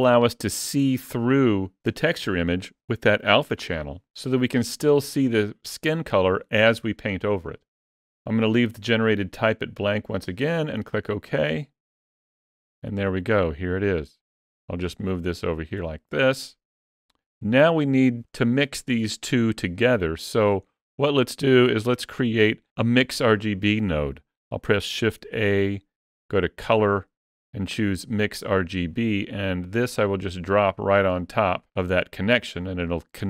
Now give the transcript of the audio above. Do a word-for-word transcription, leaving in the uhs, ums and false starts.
allow us to see through the texture image with that alpha channel so that we can still see the skin color as we paint over it. I'm going to leave the generated type at blank once again and click OK. And there we go. Here it is. I'll just move this over here like this. Now we need to mix these two together. So what let's do is let's create a Mix R G B node. I'll press Shift A, go to Color, and choose Mix R G B. And this I will just drop right on top of that connection, and it'll connect